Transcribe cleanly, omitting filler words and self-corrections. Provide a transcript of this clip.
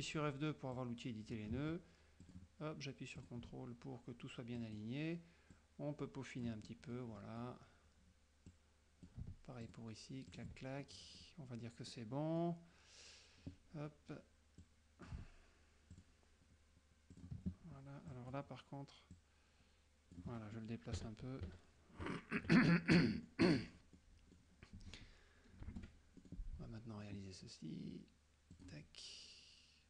sur F2 pour avoir l'outil éditer les nœuds. Hop, j'appuie sur CTRL pour que tout soit bien aligné. On peut peaufiner un petit peu, voilà. Pareil pour ici, clac clac. On va dire que c'est bon. Hop. Voilà, alors là par contre, voilà, je le déplace un peu. On va maintenant réaliser ceci. Tac.